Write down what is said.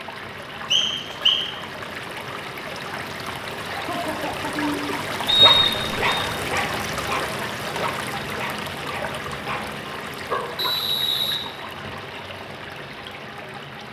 (no speech)